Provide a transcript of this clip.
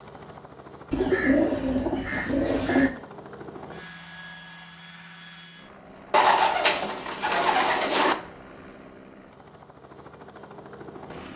(no speech)